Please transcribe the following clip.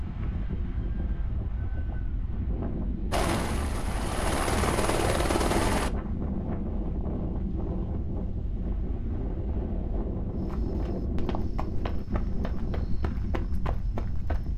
(no speech)